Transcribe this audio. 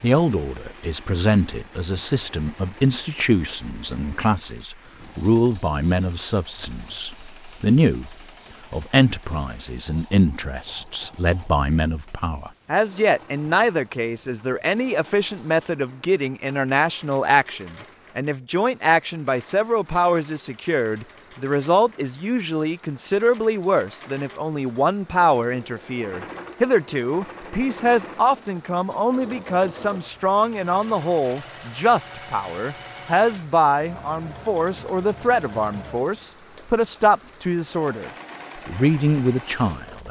The old order is presented as a system of institutions and classes ruled by men of substance, the new of enterprises and interests led by men of power. As yet, in neither case is there any efficient method of getting international action, and if joint action by several powers is secured, the result is usually considerably worse than if only one power interfered. Hitherto, peace has often come only because some strong and on the whole just power has, by armed force or the threat of armed force, put a stop to disorder. Reading with a child